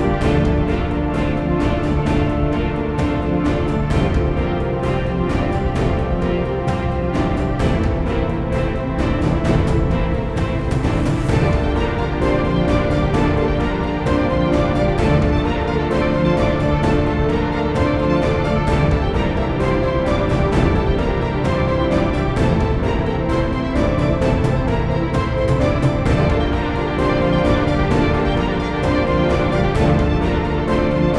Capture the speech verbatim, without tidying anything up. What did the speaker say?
(no speech)